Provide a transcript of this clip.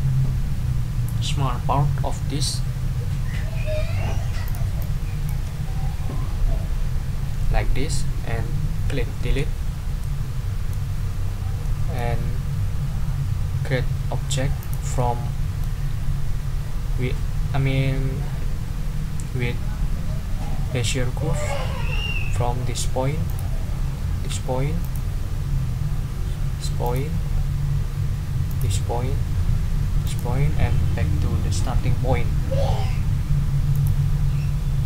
small part of this, like this, and click delete and create object from with Bezier curve from this point, this point, and back to the starting point.